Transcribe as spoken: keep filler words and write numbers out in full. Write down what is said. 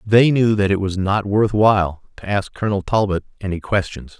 They knew that it was not worthwhile to ask Colonel Talbot any questions.